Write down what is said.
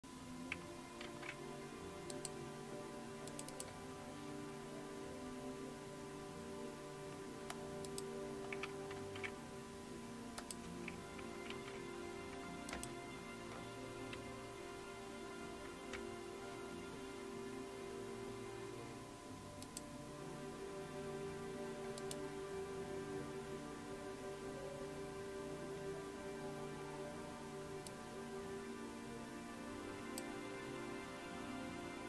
(no speech)